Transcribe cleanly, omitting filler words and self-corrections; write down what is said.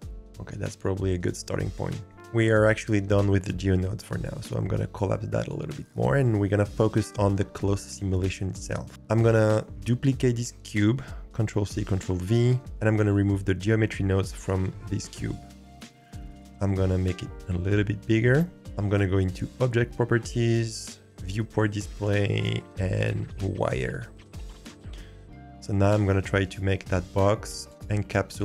Okay, that's probably a good starting point. We are actually done with the GeoNodes for now, so I'm gonna collapse that a little bit more and we're gonna focus on the closed simulation itself. I'm gonna duplicate this cube, Ctrl+C, Ctrl+V, and I'm gonna remove the geometry nodes from this cube. I'm gonna make it a little bit bigger. I'm gonna go into Object Properties, Viewport Display, and Wire. So now I'm gonna try to make that box encapsulate